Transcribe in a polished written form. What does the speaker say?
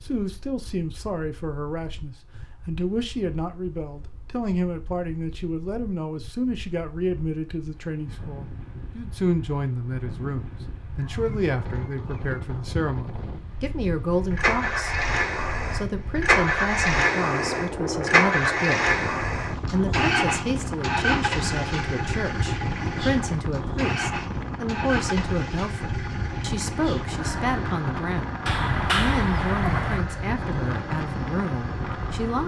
Sue still seemed sorry for her rashness, and to wish she had not rebelled, telling him at parting that she would let him know as soon as she got readmitted to the training school. Jude soon joined them at his rooms, and shortly after they prepared for the ceremony. "Give me your golden cross." So the prince unfastened the cross, which was his mother's gift, and the princess hastily changed herself into a church, the prince into a priest, and the horse into a belfry. She spoke, she spat upon the ground, and then, drawing the prince after her out of the room, she locked